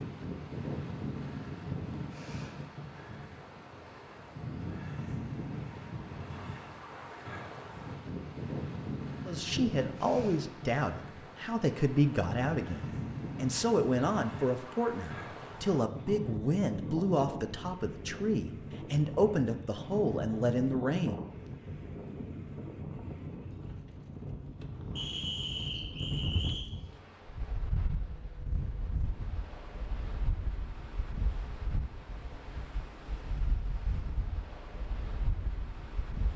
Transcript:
Well, she had always doubted how they could be got out again, and so it went on for a fortnight, till a big wind blew off the top of the tree and opened up the hole and let in the rain.